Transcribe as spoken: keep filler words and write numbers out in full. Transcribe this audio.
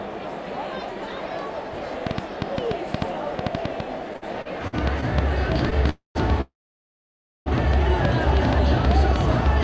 (no speech)